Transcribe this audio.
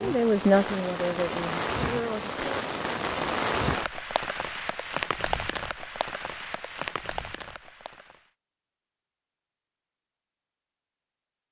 There was nothing whatever in the world.